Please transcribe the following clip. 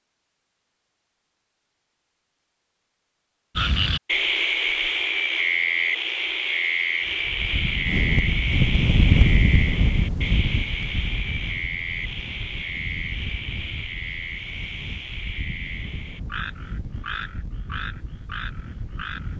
(no speech)